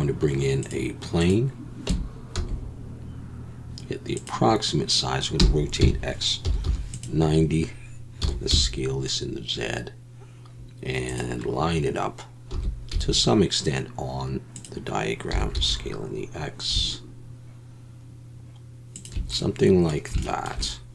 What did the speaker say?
I'm going to bring in a plane, hit the approximate size. I'm going to rotate X 90. Let's scale this into Z and line it up to some extent on the diagram. Scaling the X, something like that.